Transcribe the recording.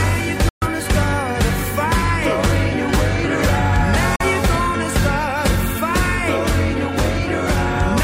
(no speech)